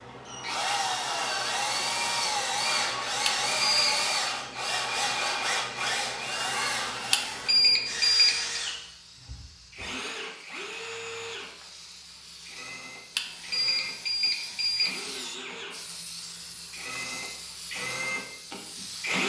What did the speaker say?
(no speech)